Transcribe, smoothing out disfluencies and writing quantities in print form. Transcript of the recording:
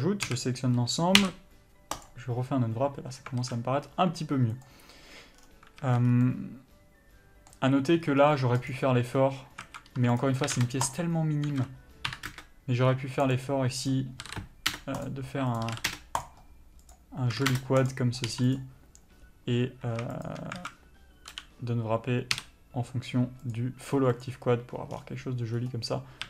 Je sélectionne l'ensemble, je refais un node wrap et là ça commence à me paraître un petit peu mieux. À noter que là j'aurais pu faire l'effort, mais encore une fois c'est une pièce tellement minime, mais j'aurais pu faire l'effort ici de faire un joli quad comme ceci et de node wrapper en fonction du follow active quad pour avoir quelque chose de joli comme ça.